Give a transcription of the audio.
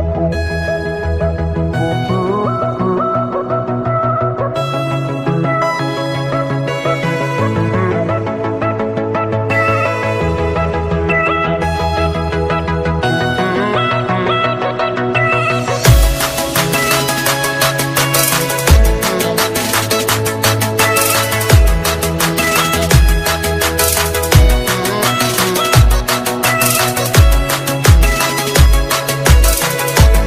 (no speech)